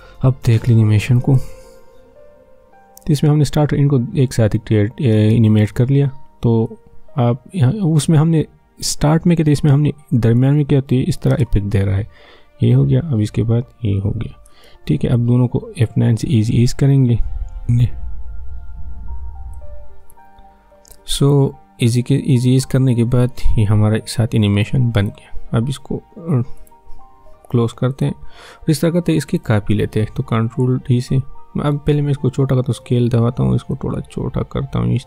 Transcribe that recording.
अब देख ली एनिमेशन को, तो इसमें हमने स्टार्टर इनको एक साथ ही एनिमेट कर लिया। तो आप यहाँ उसमें हमने स्टार्ट में कहते हैं, इसमें हमने दरमियान में क्या होती है, इस तरह इफेक्ट दे रहा है। ये हो गया, अब इसके बाद ये हो गया, ठीक है। अब दोनों को F9 से ईज करेंगे। सो ईज करने के बाद ये हमारे साथ एनिमेशन बन गया। अब इसको क्लोज करते हैं और इस तरह करते हैं, इसकी कॉपी लेते हैं। तो Ctrl D से अब पहले मैं इसको छोटा करता हूँ, स्केल दबाता हूँ, इसको थोड़ा छोटा करता हूँ इस